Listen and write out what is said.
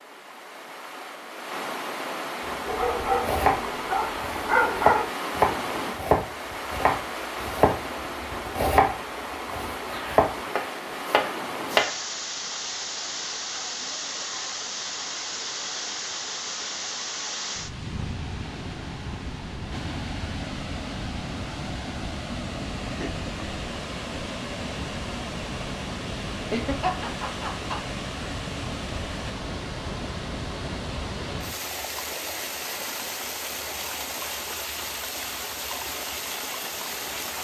(no speech)